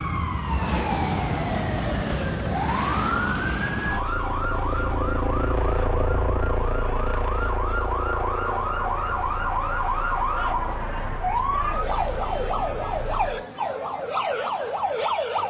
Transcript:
(no speech)